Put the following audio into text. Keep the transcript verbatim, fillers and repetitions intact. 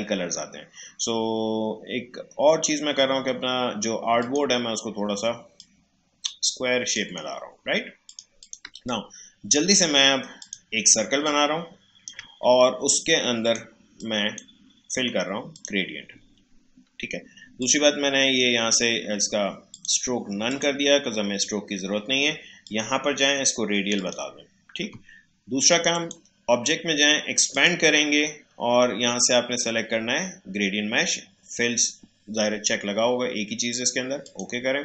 Colours आते हैं। सो so, एक और चीज़ मैं कर रहा हूँ कि अपना जो आर्टबोर्ड है मैं उसको थोड़ा सा स्क्वायर शेप में ला रहा हूँ। राइट नाउ जल्दी से मैं अब एक सर्कल बना रहा हूँ और उसके अंदर मैं फिल कर रहा हूँ ग्रेडियंट। ठीक है, दूसरी बात मैंने ये यहाँ से इसका स्ट्रोक नन कर दिया बिकॉज हमें स्ट्रोक की ज़रूरत नहीं है। यहाँ पर जाएं, इसको रेडियल बता दें। ठीक, दूसरा काम ऑब्जेक्ट में जाएं, एक्सपैंड करेंगे और यहाँ से आपने सेलेक्ट करना है ग्रेडियंट मैश फिल्स। ज़ाहिर चेक लगा होगा, एक ही चीज़ इसके अंदर, ओके करें।